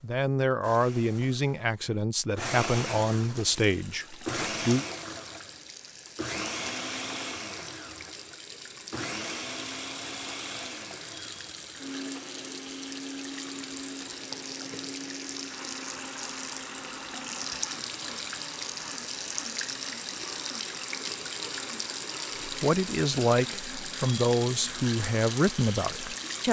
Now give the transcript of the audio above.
Then there are the amusing accidents that happen on the stage. What it is like from those who have written about it.